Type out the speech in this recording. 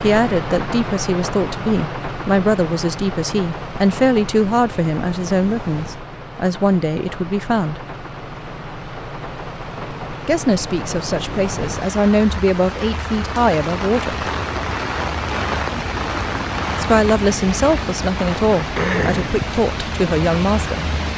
He added that deep as he was thought to be, my brother was as deep as he, and fairly too hard for him at his own reckonings, as one day it would be found. Gesner speaks of such places as are known to be above 8 feet high above water. Squire Lovelace himself was nothing at all, at a quick thought to her young master.